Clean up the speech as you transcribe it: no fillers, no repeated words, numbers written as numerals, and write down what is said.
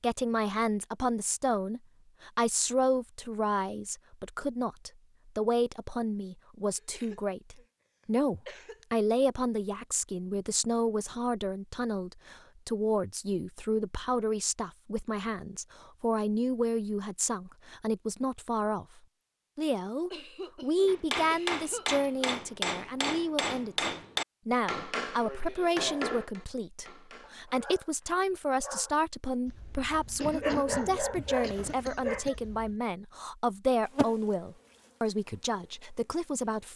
Getting my hands upon the stone, I strove to rise, but could not. The weight upon me was too great. No, I lay upon the yak skin where the snow was harder and tunneled towards you through the powdery stuff with my hands, for I knew where you had sunk, and it was not far off. Leo, we began this journey together, and we will end it. Now, our preparations were complete, and it was time for us to start upon perhaps one of the most desperate journeys ever undertaken by men of their own will. As we could judge, the cliff was about